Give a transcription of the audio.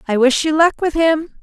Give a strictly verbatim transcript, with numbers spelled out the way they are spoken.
I wish you luck with him.